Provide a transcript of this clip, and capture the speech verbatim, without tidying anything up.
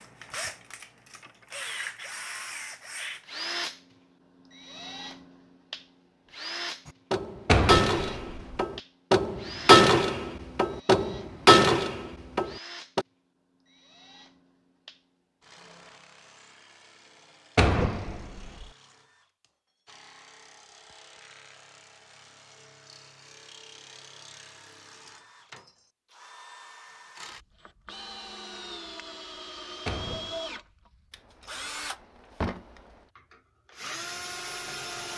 (no speech)